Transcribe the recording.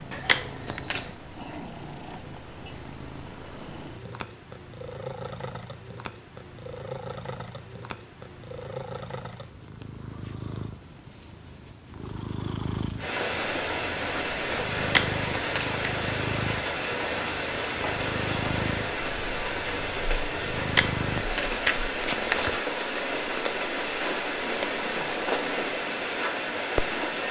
(no speech)